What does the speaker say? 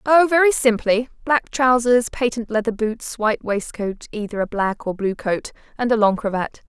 Oh, very simply. Black trousers, patent leather boots, white waistcoat, either a black or blue coat, and a long cravat.